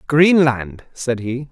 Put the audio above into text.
"Greenland," said he.